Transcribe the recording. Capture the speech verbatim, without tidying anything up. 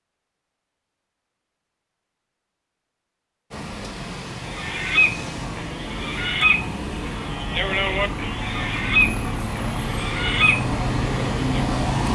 Never know what